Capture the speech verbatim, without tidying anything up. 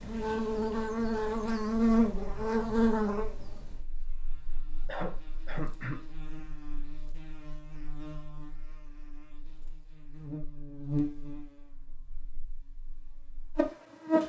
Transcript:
(no speech)